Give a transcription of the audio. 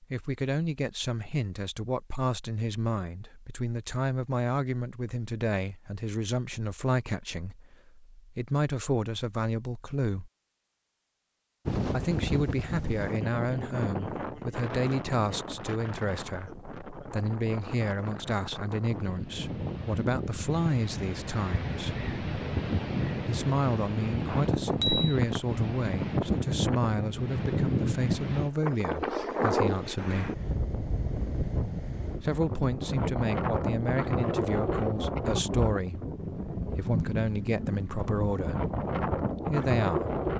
If we could only get some hint as to what passed in his mind between the time of my argument with him today and his resumption of fly-catching, it might afford us a valuable clue. I think she would be happier in our own home, with her daily tasks to interest her, than in being here amongst us and in ignorance. What about the flies these times? He smiled on me in quite a superior sort of way, such a smile as would have become the face of Malvolio, as he answered me. Several points seemed to make what the American interviewer calls a story, if one could only get them in proper order. Here they are.